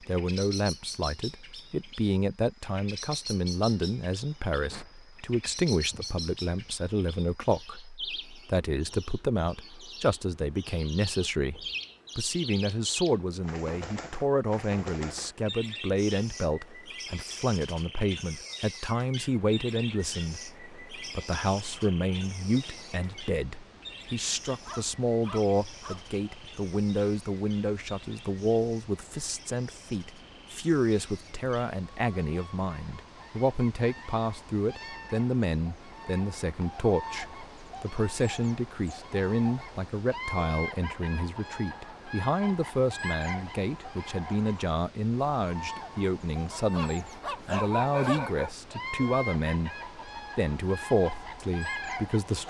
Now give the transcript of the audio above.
There were no lamps lighted, it being at that time the custom in London, as in Paris, to extinguish the public lamps at 11 o'clock. That is, to put them out just as they became necessary. Perceiving that his sword was in the way, he tore it off angrily, scabbard, blade and belt, and flung it on the pavement. At times he waited and listened, but the house remained mute and dead. He struck the small door, the gate, the windows, the window shutters, the walls with fists and feet, furious with terror and agony of mind. The wapentake passed through it, then the men, then the second torch. The procession decreased therein like a reptile entering his retreat. Behind the first man, the gate, which had been ajar, enlarged the opening suddenly, and allowed egress to 2 other men, then to a 4th, because the